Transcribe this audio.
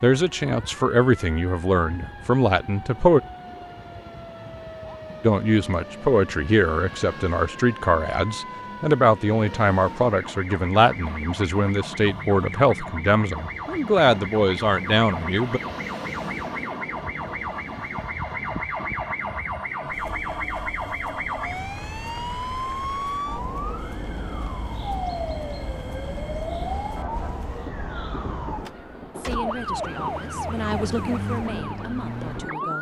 There's a chance for everything you have learned, from Latin to poetry. Don't use much poetry here, except in our streetcar ads, and about the only time our products are given Latin names is when the State Board of Health condemns them. I'm glad the boys aren't down on you, but... See in registry office when I was looking for a maid a month or two ago.